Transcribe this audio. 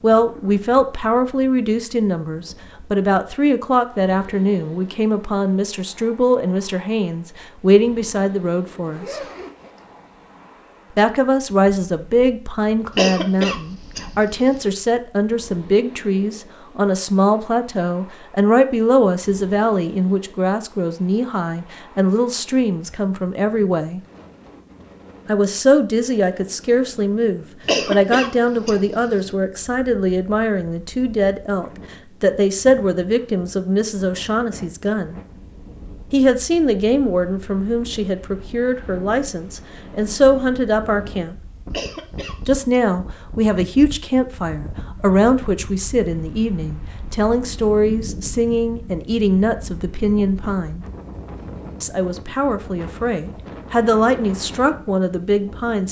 Well, we felt powerfully reduced in numbers, but about 3 o'clock that afternoon we came upon Mr. Struble and Mr. Haynes waiting beside the road for us. Back of us rises a big pine-clad mountain. Our tents are set under some big trees on a small plateau, and right below us is a valley in which grass grows knee-high and little streams come from every way. I was so dizzy I could scarcely move, but I got down to where the others were excitedly admiring the 2 dead elk that they said were the victims of Mrs. O'Shaughnessy's gun. He had seen the game warden from whom she had procured her license, and so hunted up our camp. Just now we have a huge campfire, around which we sit in the evening, telling stories, singing, and eating nuts of the pinyon pine. I was powerfully afraid. Had the lightning struck one of the big pines,